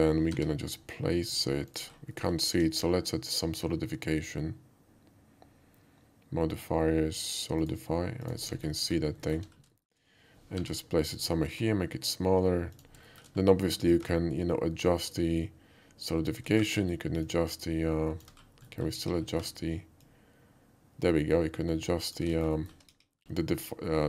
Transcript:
And we're gonna just place it. We can't see it, so let's add some solidification. Modifiers, solidify, so I can see that thing. And just place it somewhere here, make it smaller. Then obviously you can, you know, adjust the solidification. You can adjust the, can we still adjust the, there we go. You can adjust the